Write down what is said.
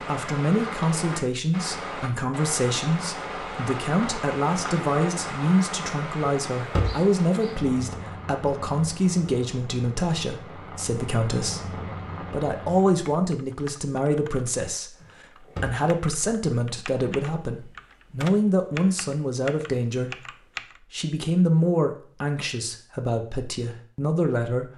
After many consultations and conversations, the Count at last devised means to tranquilize her. "I was never pleased at Bolkonsky's engagement to Natasha," said the Countess, "but I always wanted Nicholas to marry the princess, and had a presentiment that it would happen. Knowing that one son was out of danger, she became the more anxious about Petya." Another letter